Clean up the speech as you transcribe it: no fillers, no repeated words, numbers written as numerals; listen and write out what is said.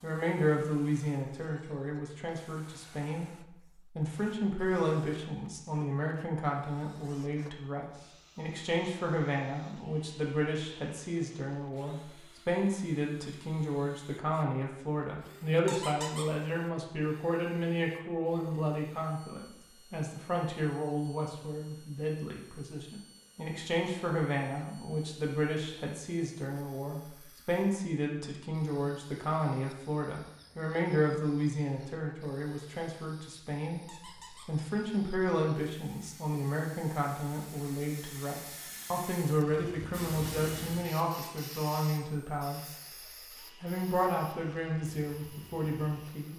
The remainder of the Louisiana Territory was transferred to Spain, and French imperial ambitions on the American continent were laid to rest. In exchange for Havana, which the British had seized during the war, Spain ceded to King George the colony of Florida. On the other side of the ledger must be recorded many a cruel and bloody conflict, as the frontier rolled westward with deadly precision. In exchange for Havana, which the British had seized during the war, Spain ceded to King George the colony of Florida. The remainder of the Louisiana Territory was transferred to Spain, and French imperial ambitions on the American continent were laid to rest. All things were ready. The criminal judge and many officers belonging to the palace, having brought out their Grand Vizier with the 40 burned keys,